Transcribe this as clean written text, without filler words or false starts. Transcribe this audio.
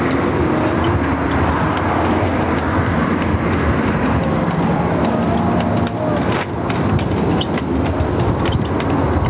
(no speech)